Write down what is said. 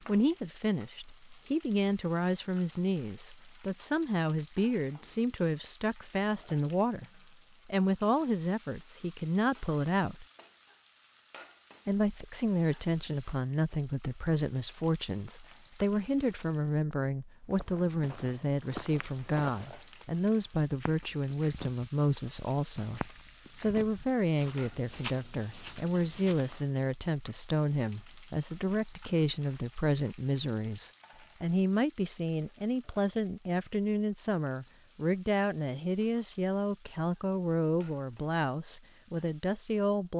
When he had finished, he began to rise from his knees, but somehow his beard seemed to have stuck fast in the water, and with all his efforts he could not pull it out. And by fixing their attention upon nothing but their present misfortunes, they were hindered from remembering what deliverances they had received from God, and those by the virtue and wisdom of Moses also. So they were very angry at their conductor, and were zealous in their attempt to stone him, as the direct occasion of their present miseries. And he might be seen any pleasant afternoon in summer, rigged out in a hideous yellow calico robe or blouse, with a dusty old